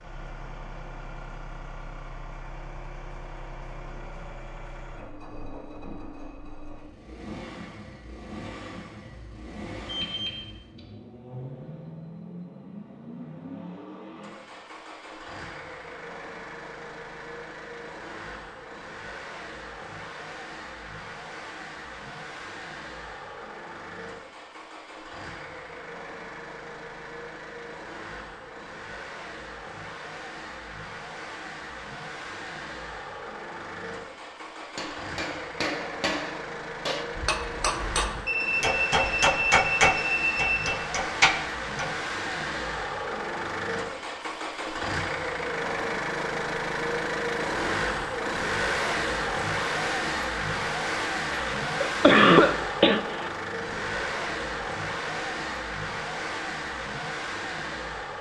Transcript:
(no speech)